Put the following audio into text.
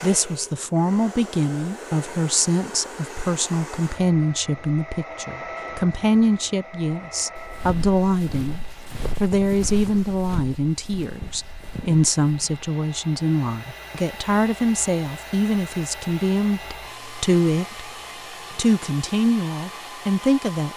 This was the formal beginning of her sense of personal companionship in the picture. Companionship, yes, of delight in it, for there is even delight in tears in some situations in life. Get tired of himself, even if he's condemned to it, to continual, and think of that